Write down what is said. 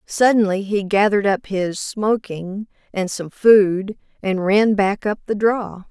Suddenly he gathered up his smoking and some food and ran back up the draw.